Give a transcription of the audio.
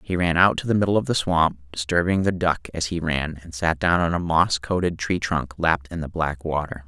He ran out to the middle of the swamp, disturbing the duck as he ran, and sat down on a moss-coated tree trunk lapped in the black water.